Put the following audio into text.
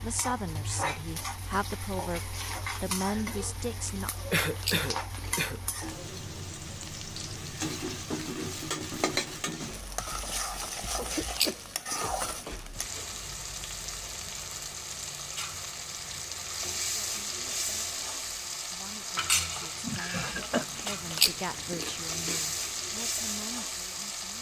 The Southerners, said he, have the proverb, the man who sticks not. Heaven begat virtue in me.